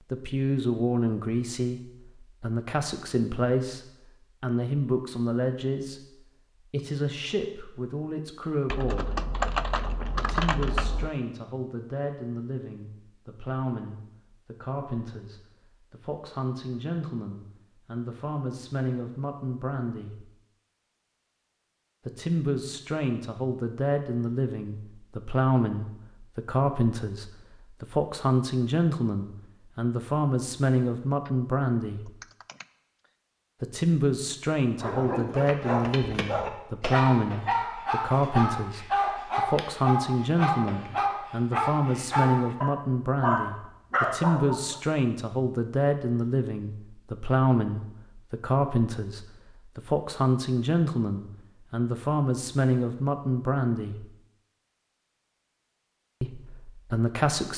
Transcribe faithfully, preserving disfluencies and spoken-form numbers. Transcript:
The pews are worn and greasy, and the cassocks in place, and the hymn books on the ledges. It is a ship with all its crew aboard. Timbers strain to hold the dead and the living, the ploughmen, the carpenters, the fox-hunting gentlemen, and the farmers smelling of mud and brandy. The timbers strain to hold the dead and the living, the ploughmen, the carpenters, the fox-hunting gentlemen, and the farmers smelling of mud and brandy. The timbers strain to hold the dead and the living, the ploughmen, the carpenters, the fox-hunting gentlemen, and the farmers smelling of mud and brandy. The timbers strain to hold the dead and the living, the ploughmen, the carpenters, the fox-hunting gentlemen, and the farmers smelling of mud and brandy. And the cassocks